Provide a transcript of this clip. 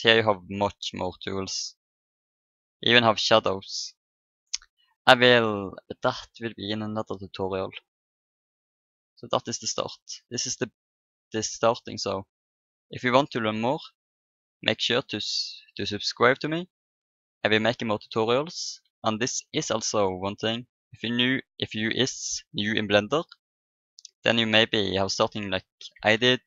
Here you have much more tools. Even have shadows. That will be in another tutorial. So that is the start. This is the starting. So if you want to learn more, make sure to subscribe to me. I will make more tutorials. And this is also one thing. If you is new in Blender, then you maybe have something like I did,